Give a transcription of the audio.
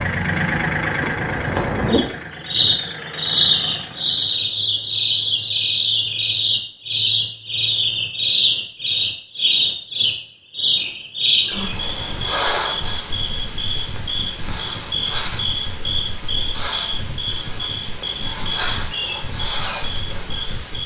(no speech)